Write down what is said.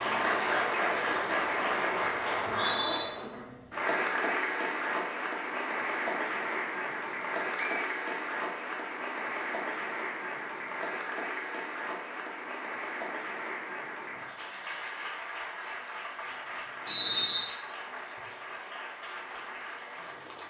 (no speech)